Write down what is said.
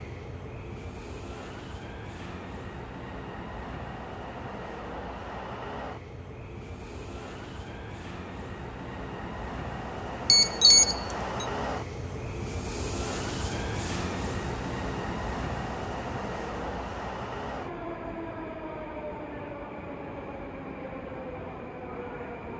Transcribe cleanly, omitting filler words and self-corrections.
(no speech)